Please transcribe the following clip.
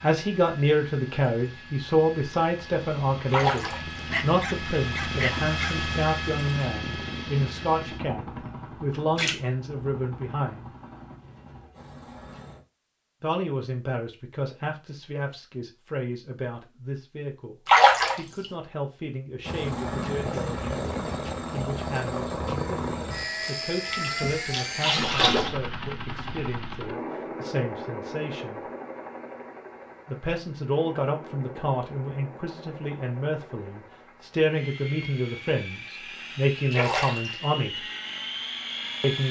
As he got nearer to the carriage he saw beside Stepan Arkadyevitch not the prince but a handsome stout young man in a Scotch cap with long ends of ribbon behind. Dolly was embarrassed because after Sviazhsky's phrase about "this vehicle" she could not help feeling ashamed of the dirt yellow carriage in which Anna was sitting with her. The coachman Philip and the counterpart clerk were experiencing the same sensation. The peasants had all got up from the cart and were inquisitively and mirthfully staring at the meeting of the friends, making their comments on it.